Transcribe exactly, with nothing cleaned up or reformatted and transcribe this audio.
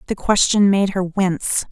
The question made her wince.